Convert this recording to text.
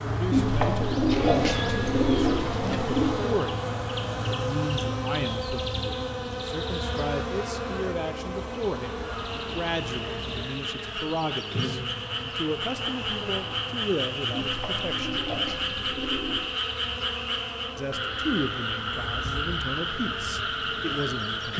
Produce mental images and emotions connected with the word. It means that I am equipped to it and circumscribe its sphere of action beforehand, gradually to diminish its prerogatives, and to accustom a people to live without its protection. Possessed two of the main causes of internal peace. It was innate